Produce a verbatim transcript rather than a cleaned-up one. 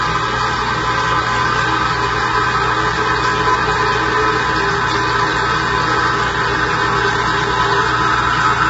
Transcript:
(no speech)